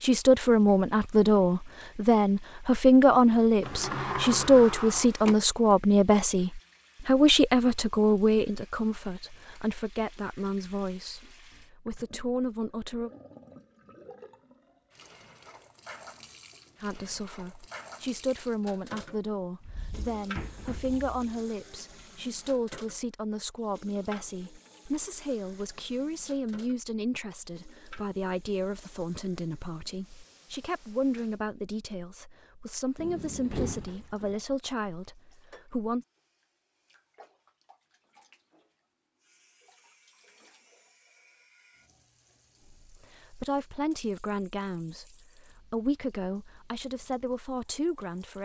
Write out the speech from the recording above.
She stood for a moment at the door. Then, her finger on her lips, she stole to a seat on the squab near Bessie. How was she ever to go away into comfort and forget that man's voice, with the tone of unutterable had to suffer? She stood for a moment at the door. Then, her finger on her lips, she stole to a seat on the squab near Bessie. Mrs. Hale was curiously amused and interested by the idea of the Thornton dinner party. She kept wondering about the details, with something of the simplicity of a little child who wants But I've plenty of grand gowns. A week ago I should have said they were far too grand for